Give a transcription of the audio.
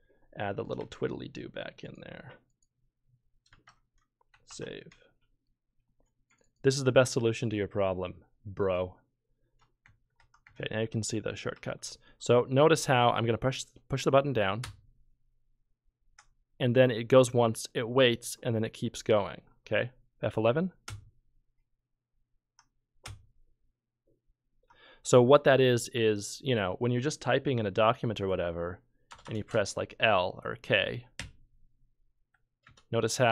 add the little twiddly-do back in there. Save. This is the best solution to your problem, bro. Okay, now you can see the shortcuts. So notice how I'm going to push the button down, and then it goes once, it waits, and then it keeps going. Okay, F11. So what that is, you know, when you're just typing in a document or whatever, and you press like L or K, notice how